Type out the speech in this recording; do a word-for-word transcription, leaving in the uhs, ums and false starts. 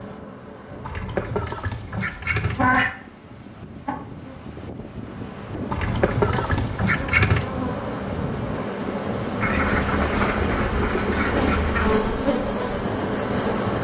(no speech)